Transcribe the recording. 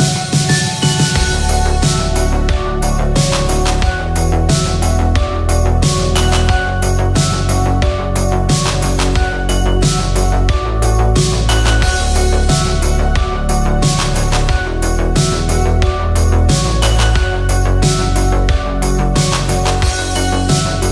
(no speech)